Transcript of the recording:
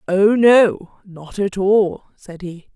"Oh no, not at all," said he.